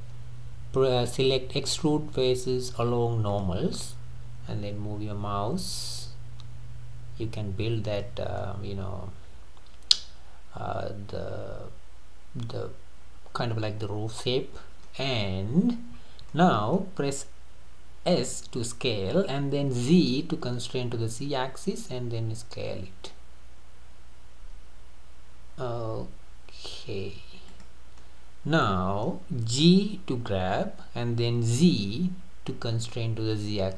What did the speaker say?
select extrude faces along normals and then move your mouse. You can build that the kind of like the roof shape, and now press S to scale and then Z to constrain to the Z axis and then scale it. Okay, now G to grab and then Z to constrain to the Z axis.